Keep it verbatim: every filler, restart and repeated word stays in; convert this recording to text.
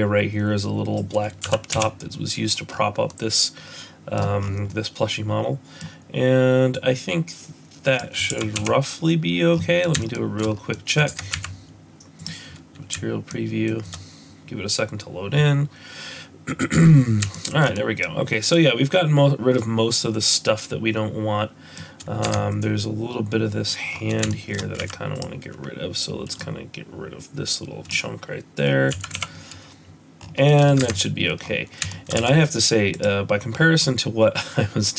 Right here is a little black cup top that was used to prop up this um, this plushie model, and I think that should roughly be okay. Let me do a real quick check. Material preview. Give it a second to load in. Alright, there we go. Okay, so yeah, we've gotten mo rid of most of the stuff that we don't want. Um, there's a little bit of this hand here that I kind of want to get rid of, so let's kind of get rid of this little chunk right there. And that should be okay. And I have to say, uh, by comparison to what I was